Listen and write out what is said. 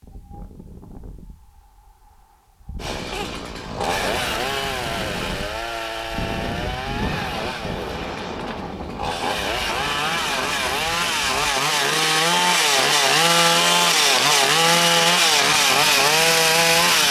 (no speech)